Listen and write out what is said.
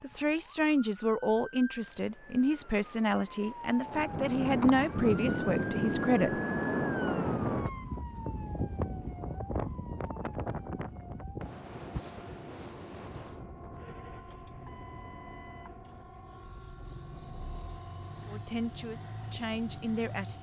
The three strangers were all interested in his personality and the fact that he had no previous work to his credit. Portentous change in their attitude.